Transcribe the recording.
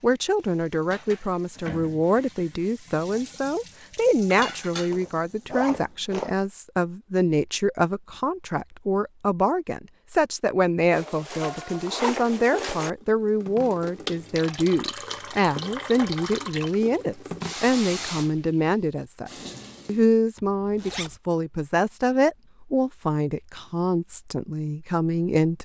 Where children are directly promised a reward if they do so and so, they naturally regard the transaction as of the nature of a contract or a bargain, such that when they have fulfilled the conditions on their part, the reward is their due, as indeed it really is, and they come and demand it as such. Whose mind becomes fully possessed of it will find it constantly coming into